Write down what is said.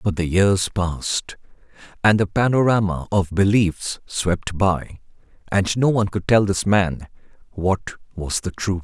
But the years passed, and the panorama of beliefs swept by, and no one could tell this man what was the truth.